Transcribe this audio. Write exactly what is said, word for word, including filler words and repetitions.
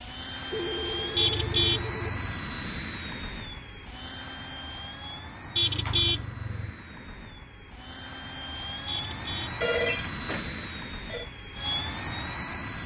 (no speech)